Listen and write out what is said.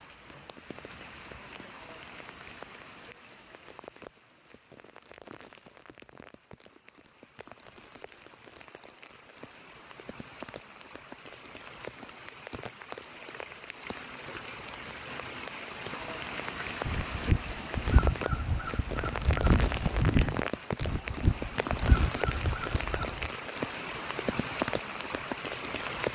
(no speech)